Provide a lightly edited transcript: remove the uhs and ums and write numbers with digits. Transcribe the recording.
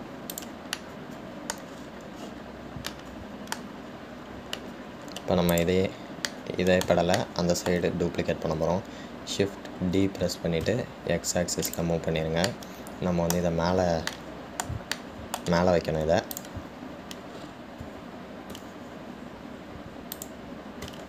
இப்போ நம்ம இதை படலை அந்த சைடு டூப்ளிகேட் பண்ண போகிறோம். ஷிஃப்ட் D ப்ரெஸ் பண்ணிவிட்டு எக்ஸ் ஆக்சிஸில் மூவ் பண்ணிடுங்க. நம்ம வந்து இதை மேலே வைக்கணும். இதை